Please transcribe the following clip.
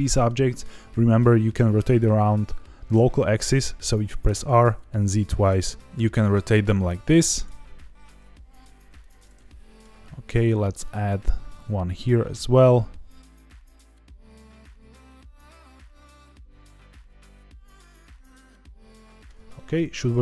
these objects, remember you can rotate around the local axis, so if you press R and Z twice, you can rotate them like this. Okay, let's add one here as well. Okay, should work.